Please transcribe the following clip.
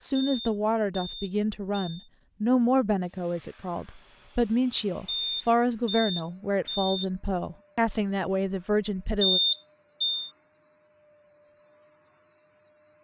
Soon as the water doth begin to run, no more Benico is it called, but Mincio, far as Governo, where it falls in Po. Passing that way the Virgin pitiless